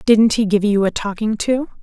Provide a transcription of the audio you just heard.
Didn't he give you a talking to?